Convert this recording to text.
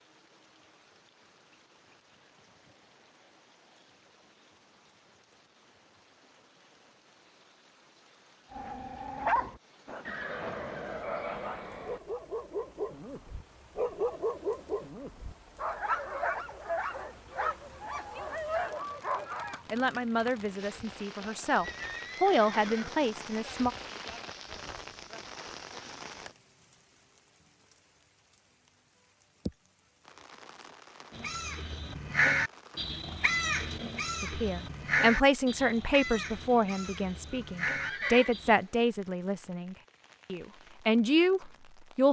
And let my mother visit us and see for herself. Hoyle had been placed in a small... and placing certain papers before him, began speaking. David sat dazedly listening. You. And you?